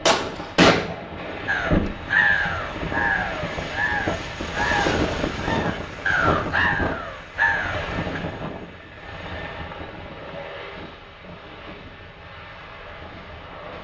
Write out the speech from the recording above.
(no speech)